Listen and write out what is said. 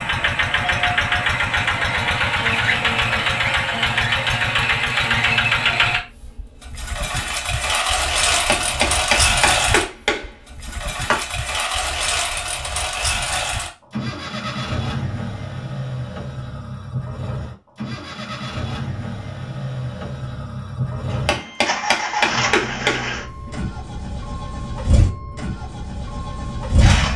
(no speech)